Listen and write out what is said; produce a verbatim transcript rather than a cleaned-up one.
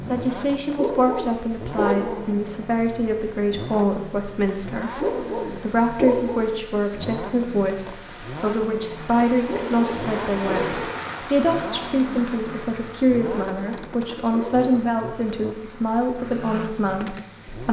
Legislation was worked up and applied in the severity of the Great Hall of Westminster, the rafters of which were of chestnut wood, over which spiders could not spread their webs. He adopted frequently a sort of curious manner, which on a sudden developed into the smile of an honest man,